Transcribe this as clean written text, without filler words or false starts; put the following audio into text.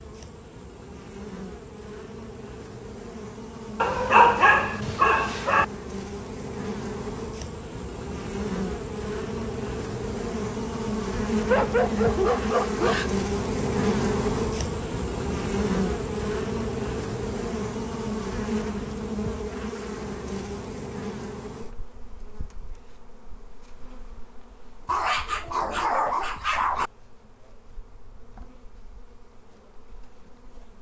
(no speech)